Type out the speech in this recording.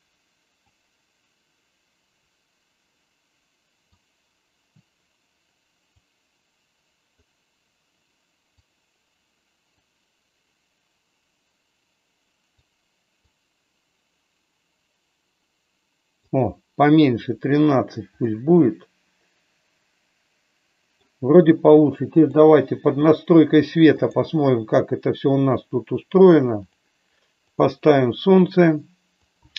О, поменьше 13 пусть будет. Вроде получше. Теперь давайте под настройкой света посмотрим, как это все у нас тут устроено. Поставим солнце.